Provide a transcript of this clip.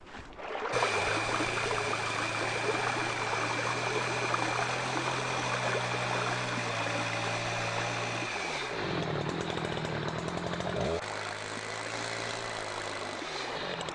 (no speech)